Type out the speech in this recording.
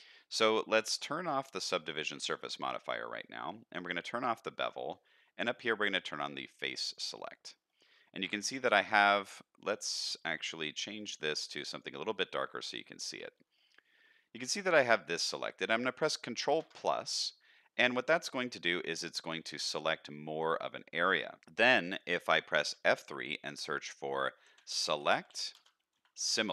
So let's turn off the subdivision surface modifier right now, and we're going to turn off the bevel, and up here we're going to turn on the face select. And you can see that I have, let's actually change this to something a little bit darker so you can see it. You can see that I have this selected. I'm going to press Control+, and what that's going to do is it's going to select more of an area. Then if I press F3 and search for Select Similar,